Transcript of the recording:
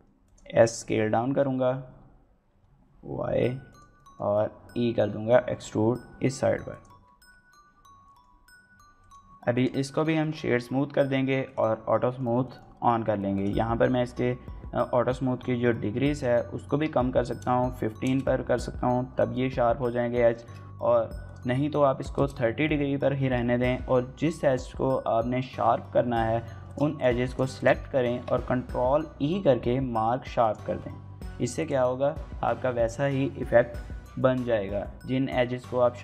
S scale down करूँगा, Y और E कर दूँगा एक्सट्रूड इस साइड पर। अभी इसको भी हम शेड स्मूथ कर देंगे और ऑटो स्मूथ ऑन कर लेंगे। यहाँ पर मैं इसके ऑटो स्मूथ की जो डिग्रीज़ है उसको भी कम कर सकता हूँ, 15 पर कर सकता हूँ, तब ये शार्प हो जाएंगे एज, और नहीं तो आप इसको 30 डिग्री पर ही रहने दें और जिस एज को आपने शार्प करना है उन एजेस को सिलेक्ट करें और कंट्रोल E करके मार्क शार्प कर दें। इससे क्या होगा, आपका वैसा ही इफ़ेक्ट बन जाएगा। जिन एजेस को आप